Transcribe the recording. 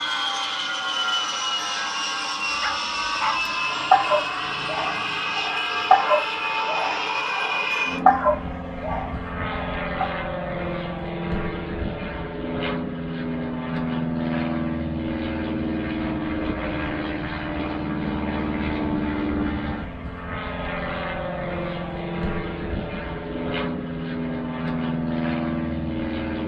(no speech)